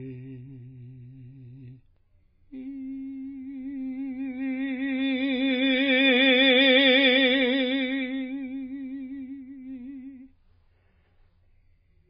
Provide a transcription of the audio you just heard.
(no speech)